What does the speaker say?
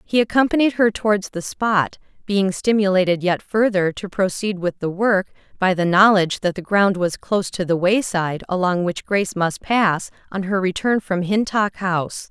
He accompanied her towards the spot, being stimulated yet further to proceed with the work by the knowledge that the ground was close to the wayside along which Grace must pass on her return from Hintock House.